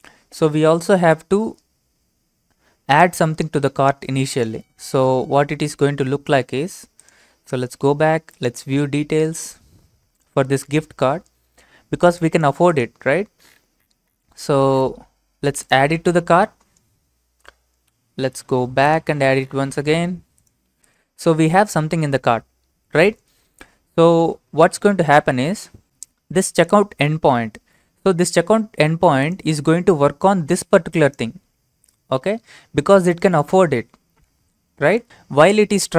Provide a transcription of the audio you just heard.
So we also have to add something to the cart initially. So what it is going to look like is, so let's go back, let's view details for this gift card, because we can afford it, right? So let's add it to the cart. Let's go back and add it once again. So we have something in the cart, right? So what's going to happen is this checkout endpoint. So this checkout endpoint is going to work on this particular thing, okay? Because it can afford it, right? While it is